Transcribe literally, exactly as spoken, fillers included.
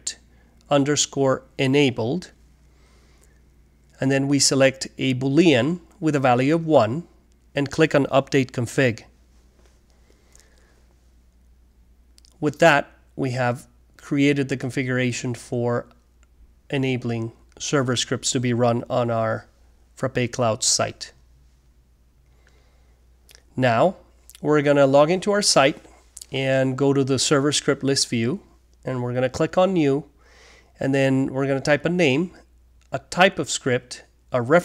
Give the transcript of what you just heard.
underscore enabled, and then we select a Boolean with a value of one and click on Update Config. With that, we have created the configuration for enabling server scripts to be run on our Frappe Cloud site. Now, we're going to log into our site and go to the server script list view, and we're going to click on New, and then we're going to type a name, a type of script, a reference